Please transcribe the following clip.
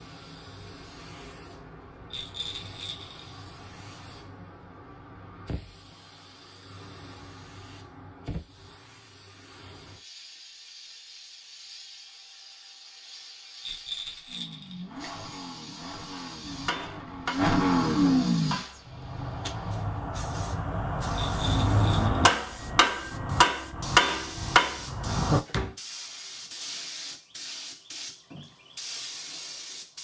(no speech)